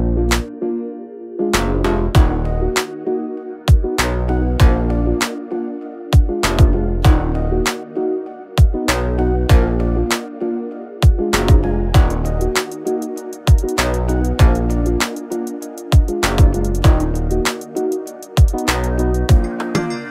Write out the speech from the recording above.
(no speech)